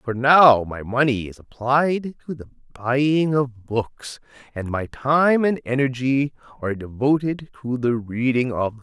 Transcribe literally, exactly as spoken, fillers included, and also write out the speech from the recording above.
For now my money is applied to the buying of books, and my time and energy are devoted to the reading of